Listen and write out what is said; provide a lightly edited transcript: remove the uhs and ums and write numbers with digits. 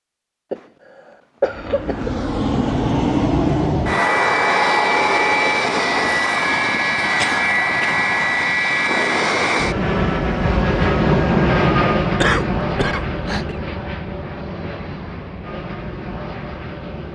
(no speech)